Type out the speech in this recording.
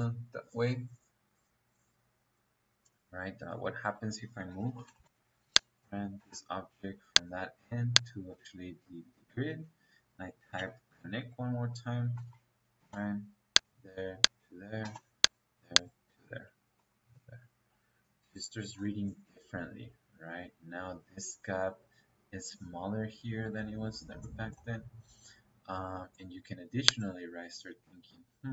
that way. Right, what happens if I move this object from that end to actually the grid, and I type connect one more time, right, there to there, there to there, there. It starts reading differently, right? Now this gap is smaller here than it was back then, and you can additionally, right, start thinking,